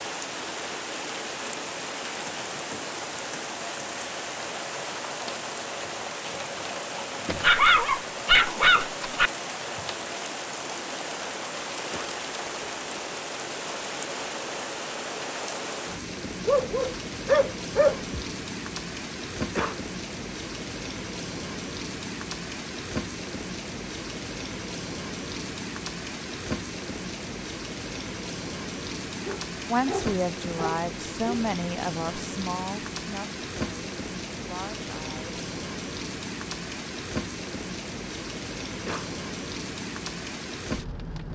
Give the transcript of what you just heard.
Whence we have derived so many of our small, snub-nosed, large-eyed,